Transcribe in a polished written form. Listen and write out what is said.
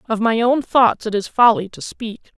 Of my own thoughts it is folly to speak.